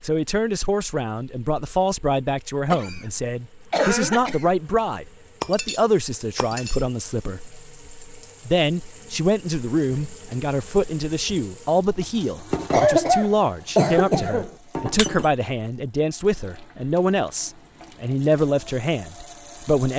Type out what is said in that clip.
So he turned his horse round and brought the false bride back to her home and said, "This is not the right bride. Let the other sister try and put on the slipper." Then she went into the room and got her foot into the shoe, all but the heel, which was too large. She came up to her and took her by the hand and danced with her and no one else, and he never left her hand. But when